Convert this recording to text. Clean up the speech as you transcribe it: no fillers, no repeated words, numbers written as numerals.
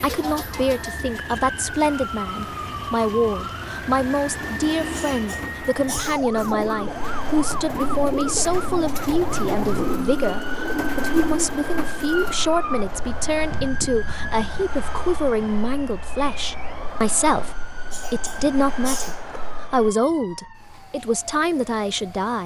I could not bear to think of that splendid man, my ward, my most dear friend, the companion of my life, who stood before me so full of beauty and of vigor, but who must within a few short minutes be turned into a heap of quivering, mangled flesh. Myself, it did not matter. I was old. It was time that I should die.